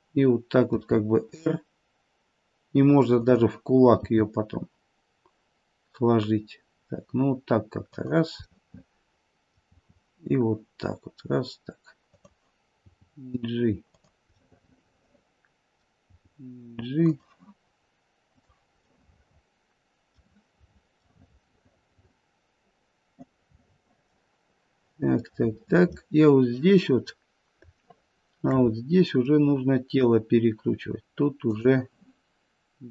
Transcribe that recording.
И вот так вот как бы R. И можно даже в кулак ее потом сложить. Так, ну вот так как-то раз. И вот так вот раз, так. G. G. Так, так, так. И вот здесь вот. А вот здесь уже нужно тело перекручивать. Тут уже